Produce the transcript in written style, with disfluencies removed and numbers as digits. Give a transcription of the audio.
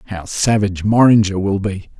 how savage Morringer will be.